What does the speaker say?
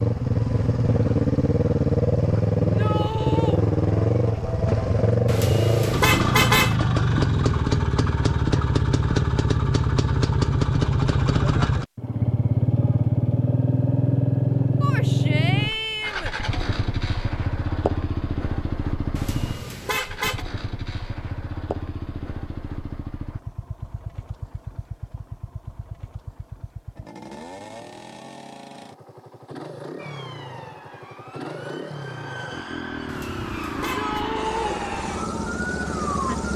(no speech)